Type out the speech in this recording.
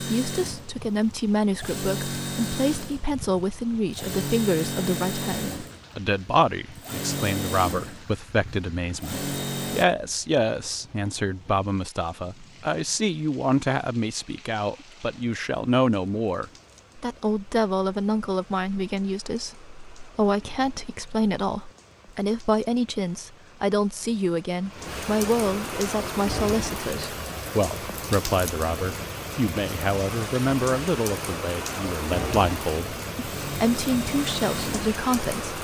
Eustace took an empty manuscript book and placed a pencil within reach of the fingers of the right hand. "A dead body," exclaimed the robber, with affected amazement. Yes, answered Baba Mustapha. "I see you want to have me speak out, but you shall know no more." "That old devil of an uncle of mine," began Eustace. "Oh, I can't explain it all. And if by any chance I don't see you again, my will is at my solicitor's." "Well," replied the robber, "you may, however, remember a little of the way you were led blindfold." Emptying 2 shelves of their contents,